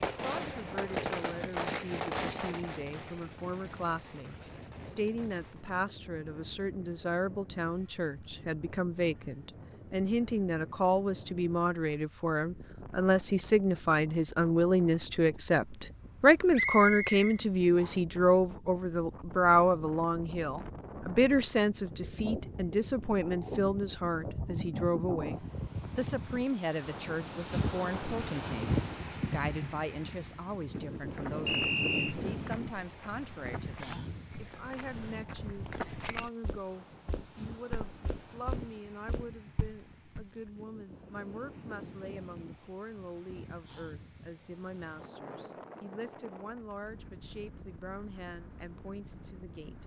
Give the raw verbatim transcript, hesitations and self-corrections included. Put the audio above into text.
Stodge reverted to a letter received the preceding day from a former classmate, stating that the pastorate of a certain desirable town church had become vacant, and hinting that a call was to be moderated for him unless he signified his unwillingness to accept. Reichman's corner came into view as he drove over the brow of a long hill. A bitter sense of defeat and disappointment filled his heart as he drove away. The supreme head of the church was a foreign potentate, guided by interests always different from those of the community, sometimes contrary to them. If I had met you long ago, you would have loved me and I would have been a good woman. My work must lay among the poor and lowly of earth, as did my master's. He lifted one large but shapely brown hand and pointed to the gate.